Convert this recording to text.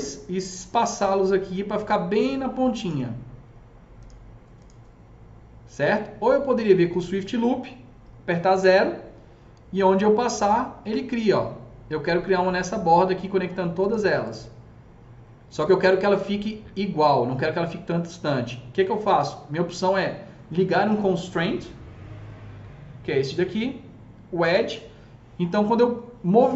e espaçá-los aqui para ficar bem na pontinha. Certo? Ou eu poderia vir com o Swift Loop, apertar 0, e onde eu passar, ele cria, ó. Eu quero criar uma nessa borda aqui, conectando todas elas. Só que eu quero que ela fique igual, não quero que ela fique tanto distante. O que eu faço? Minha opção é ligar um constraint, que é esse daqui, o edge. Então, quando eu movimentar